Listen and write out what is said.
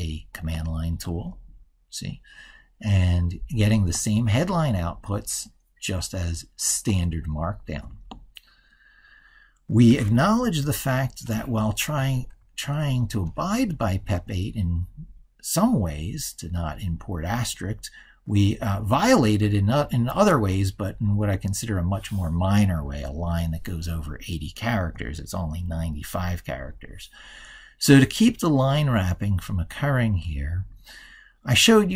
a command line tool, see, and getting the same headline outputs just as standard Markdown. We acknowledge the fact that while trying to abide by PEP 8 in some ways, to not import asterisk, we violated in other ways, but in what I consider a much more minor way, a line that goes over 80 characters. It's only 95 characters. So to keep the line wrapping from occurring here, I showed you